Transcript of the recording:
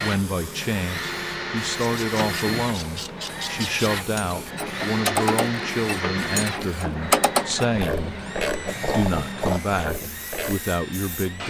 when by chance he started off alone, she shoved out one of her own children after him, saying, "Do not come back without your big